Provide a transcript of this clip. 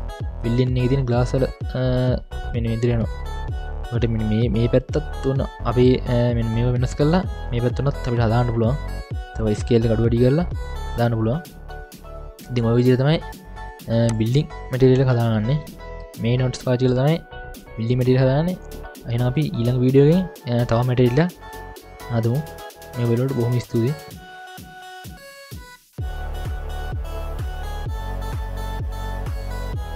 Building එකේ තියෙන glass වල මෙන්න විදිහට යනවා. ඔකට මෙන්න මේ පැත්තත් තුන අපි මෙන්න මේව වෙනස් කරලා මේ පැත්ත උනත් අපිට හදාන්න පුළුවන්. තව ස්කේල් එක අඩු වැඩි කරලා දාන්න පුළුවන්. ඉතින් ඔය විදිහට තමයි බිල්ඩින් මැටීරියල් එක හදාගන්නේ. මේ නෝට්ස් පාවිච්චි කරලා තමයි බිල්ඩින් මැටීරියල් හදාගන්නේ. එහෙනම් අපි ඊළඟ වීඩියෝ එකෙන් තව මැටීරියල් හදමු. මේ වලට බොහොම ස්තුතියි.